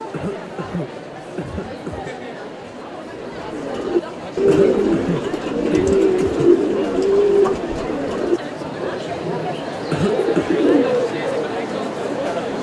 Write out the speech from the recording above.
(no speech)